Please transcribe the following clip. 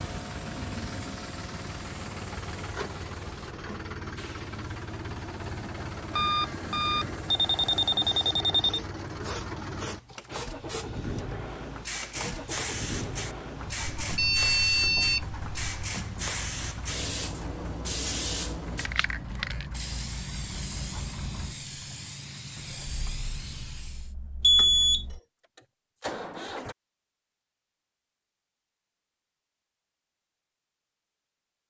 (no speech)